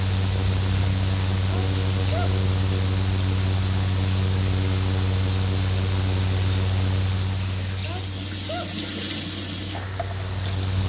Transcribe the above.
(no speech)